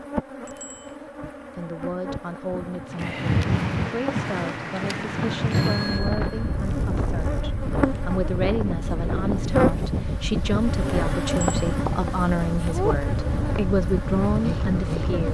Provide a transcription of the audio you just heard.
And the word on old Midsummer Eve, Grace felt that her suspicions were unworthy and absurd, and with the readiness of an honest heart, she jumped at the opportunity of honouring his word. It was withdrawn and disappeared.